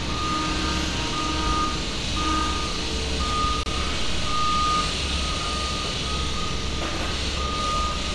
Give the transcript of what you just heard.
(no speech)